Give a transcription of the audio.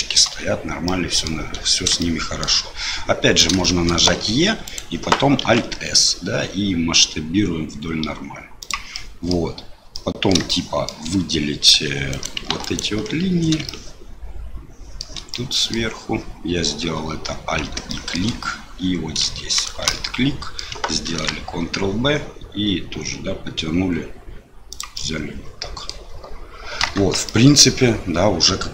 стоят нормально, все с ними хорошо. Опять же, можно нажать Е и потом Alt-S, да, и масштабируем вдоль нормально. Вот. Потом типа выделить вот эти вот линии. Тут сверху я сделал это Alt и клик. И вот здесь Alt-клик. Сделали Ctrl-B и тоже, да, потянули. Взяли вот так. Вот, в принципе, да, уже как